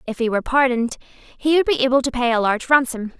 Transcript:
If he were pardoned, he would be able to pay a large ransom.